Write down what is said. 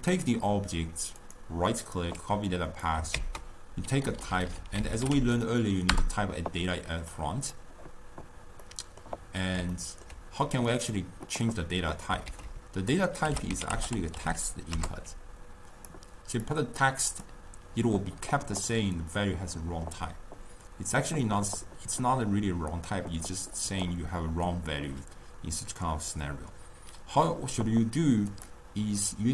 take the object, right click, copy data path, you take a type, and as we learned earlier, you need to type a data at front. And how can we actually change the data type? The data type is actually a text input. So you put a text, it will be kept the same, the value has a wrong type. It's actually not, it's not really a wrong type, it's just saying you have a wrong value in such kind of scenario. How should you do is you